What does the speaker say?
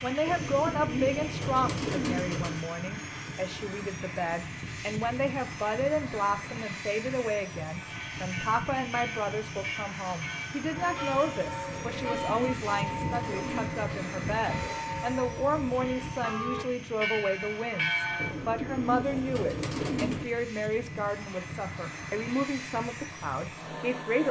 When they have grown up big and strong, said Mary one morning, as she weeded the bed, and when they have budded and blossomed and faded away again, then Papa and my brothers will come home. He did not know this, for she was always lying snugly tucked up in her bed, and the warm morning sun usually drove away the winds. But her mother knew it, and feared Mary's garden would suffer. By removing some of the cloud, gave greater